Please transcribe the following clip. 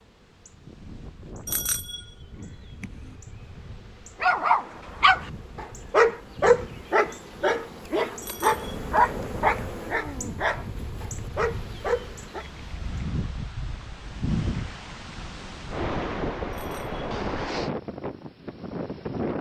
(no speech)